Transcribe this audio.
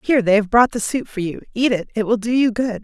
Here, they have brought the soup for you. Eat it. It will do you good.